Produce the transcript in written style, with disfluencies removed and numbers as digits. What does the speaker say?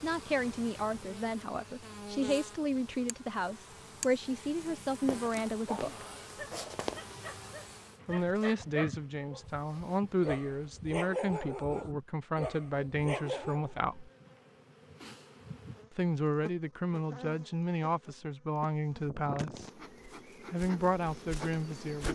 Not caring to meet Arthur then, however, she hastily retreated to the house, where she seated herself in the veranda with a book. From the earliest days of Jamestown on through the years, the American people were confronted by dangers from without. Things were ready, the criminal judge and many officers belonging to the palace, having brought out the Grand Vizier